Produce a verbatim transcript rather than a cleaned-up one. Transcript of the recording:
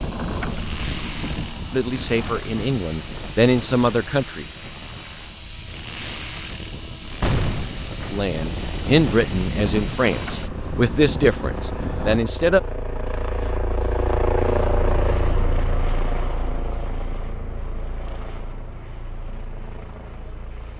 safer in England than in some other country. Land in Britain as in France, with this difference, that instead of